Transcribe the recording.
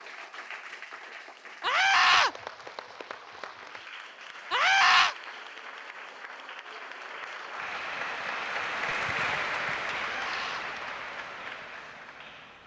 Ah! Ah!